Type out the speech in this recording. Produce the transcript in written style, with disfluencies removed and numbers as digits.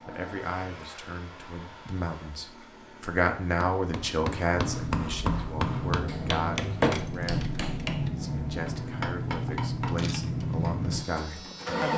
but every eye was turned toward the mountains. Forgotten now were the Chilcats and missions, while the word of God ran through these majestic hieroglyphics blazoned along the sky.